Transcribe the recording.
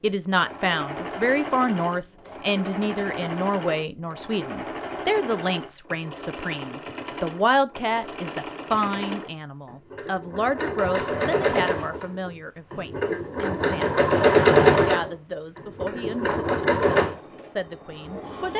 It is not found very far north, and neither in Norway nor Sweden. There the lynx reigns supreme. The wildcat is a fine animal, of larger growth than the cat of our familiar acquaintance, and stands tall. He gathered those before he uncooked himself, said the queen, for they